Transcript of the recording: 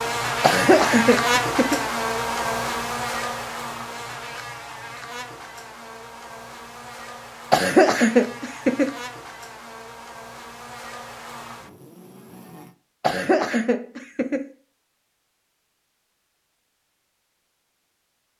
(no speech)